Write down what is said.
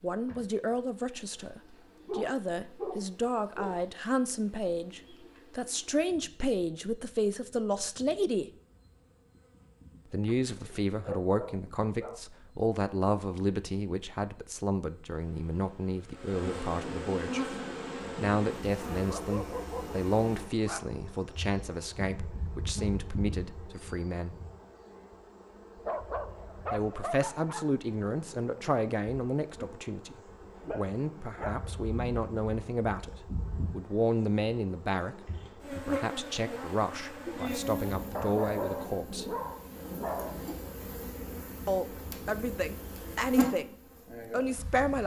One was the Earl of Rochester, the other his dark-eyed, handsome page, that strange page with the face of the lost lady. The news of the fever had awoke in the convicts all that love of liberty which had but slumbered during the monotony of the earlier part of the voyage. Now that death menaced them, they longed fiercely for the chance of escape which seemed permitted to free men. They will profess absolute ignorance and try again on the next opportunity, when, perhaps, we may not know anything about it, would warn the men in the barrack, and perhaps check the rush by stopping up the doorway with a corpse. Oh, everything, anything. Only spare my life.